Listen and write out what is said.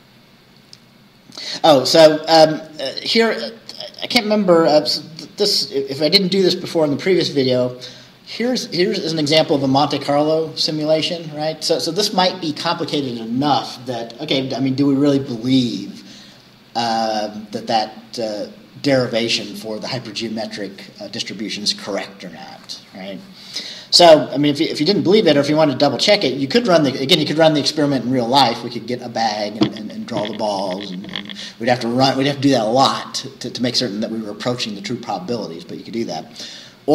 Oh, so here, I can't remember this. If I didn't do this before in the previous video, here's an example of a Monte Carlo simulation, right? So this might be complicated enough that, okay, I mean, do we really believe that derivation for the hypergeometric distribution is correct or not, right? So, I mean, if you didn't believe it, or if you wanted to double check it, you could run the experiment in real life. We could get a bag and draw the balls, and we'd have to do that a lot to make certain that we were approaching the true probabilities. But you could do that.